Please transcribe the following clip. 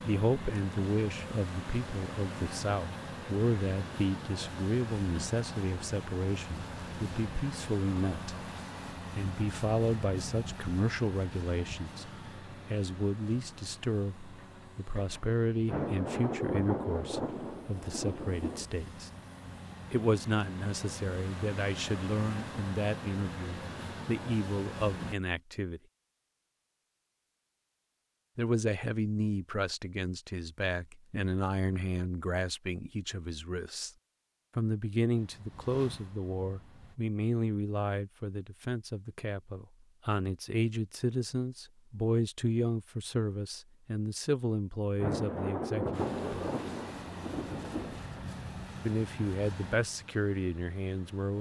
The hope and the wish of the people of the South were that the disagreeable necessity of separation would be peacefully met and be followed by such commercial regulations as would least disturb the prosperity and future intercourse of the separated states. It was not necessary that I should learn in that interview the evil of inactivity. There was a heavy knee pressed against his back and an iron hand grasping each of his wrists. From the beginning to the close of the war, we mainly relied for the defense of the capital on its aged citizens, boys too young for service, and the civil employees of the executive department. Even if you had the best security in your hands, Merwin,